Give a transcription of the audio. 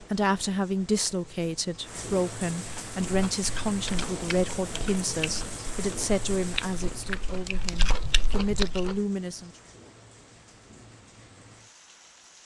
and after having dislocated, broken, and rent his conscience with red-hot pincers, it had said to him as it stood over him, formidable, luminous, and